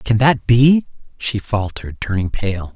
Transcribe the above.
Can that be? She faltered, turning pale.